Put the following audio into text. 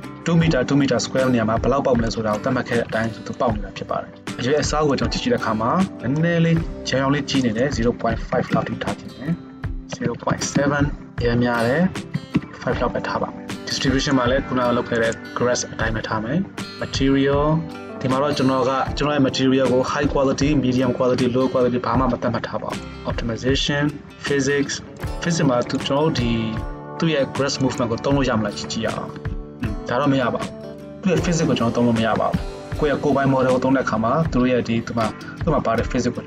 2 meter square နေရာမှာဘယ်လောက်ပေါက်မလဲဆိုတာကိုသတ်မှတ်ခဲ့တဲ့အတိုင်းသူပေါက်နေတာဖြစ်ပါတယ်အရွယ်အစားကိုကျွန်တော်ကြည့်တဲ့အခါမှာနည်းနည်းလေးချောင်းလေးကြီးနေတယ် 0.5 လောက်ထိထားကြည့်မယ် 0.7 ရများတယ် 5 လောက်ပဲထားပါမယ် distribution မှာလည်းခုနကလုပ်ခဲ့တဲ့ grass အတိုင်းပဲထားမယ် material ဒီမှာတော့ကျွန်တော်ရဲ့ material ကို high quality medium quality low quality ဘာမှမသတ်မှတ်ထားပါဘူး optimization physics မှာကျွန်တော်သူ့ရဲ့ grass movement ကိုသုံးလို့ရမလားကြည့်ရအောင်ဒါတော့မရပါဘူးသူ့ရဲ့ physics ကိုကျွန်တော်သုံးလို့မရပါဘူးကိုယ့်ရဲ့ကိုယ်ပိုင် model ကိုသုံးတဲ့အခါမှာသူတို့ရဲ့ဒီမှာပါတဲ့ physics ကို